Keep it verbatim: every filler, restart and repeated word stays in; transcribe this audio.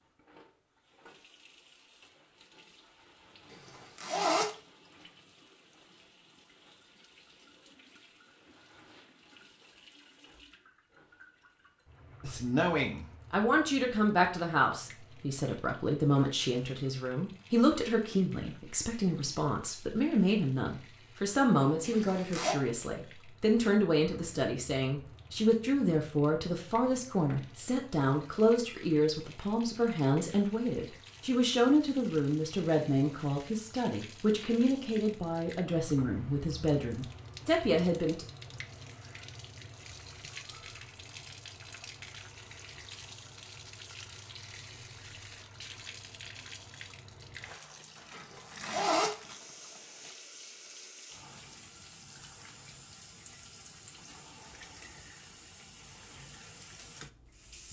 Snowing. I want you to come back to the house, he said abruptly, the moment she entered his room. He looked at her keenly, expecting a response, but Mary made him none. For some moments he regarded her curiously, then turned away into the study, saying... She withdrew, therefore, to the farthest corner, sat down, closed her ears with the palms of her hands, and waited. She was shown into the room Mister Redmain called his study, which communicated by a dressing-room with his bedroom. Sepia had been... T-